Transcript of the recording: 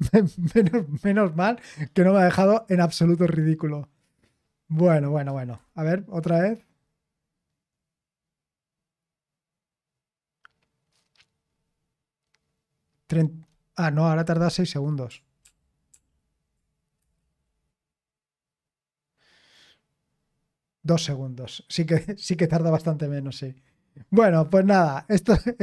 Menos mal que no me ha dejado en absoluto ridículo. Bueno. A ver, otra vez. No, ahora tarda 6 segundos. Dos segundos. Sí que tarda bastante menos, sí. Bueno, pues nada, esto